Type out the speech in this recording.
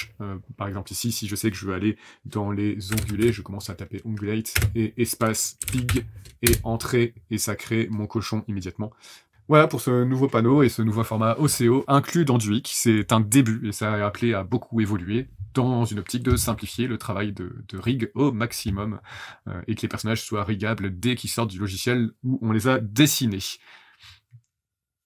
Par exemple ici, si je sais que je veux aller dans les ongulés, je commence à taper ungulate et espace pig et entrée, et ça crée mon cochon immédiatement. Voilà pour ce nouveau panneau et ce nouveau format OCO inclus dans Duik. C'est un début et ça est appelé à beaucoup évoluer dans une optique de simplifier le travail de rig au maximum et que les personnages soient rigables dès qu'ils sortent du logiciel où on les a dessinés.